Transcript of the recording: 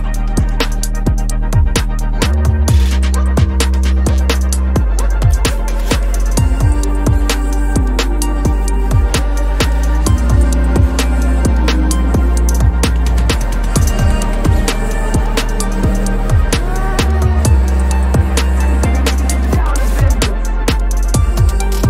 (no speech)